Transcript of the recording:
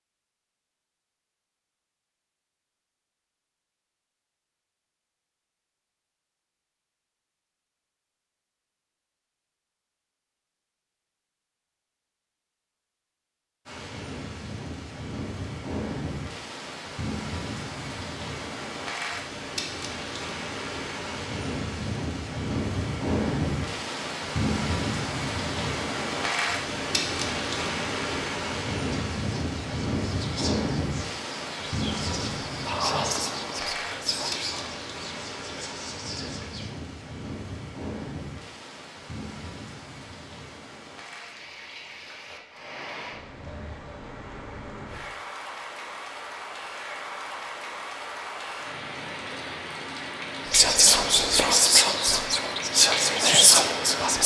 (no speech)